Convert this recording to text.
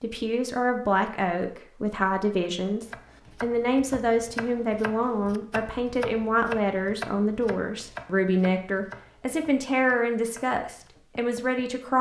The pews are of black oak with high divisions, and the names of those to whom they belong are painted in white letters on the doors. Ruby Nectar, as if in terror and disgust, and was ready to cry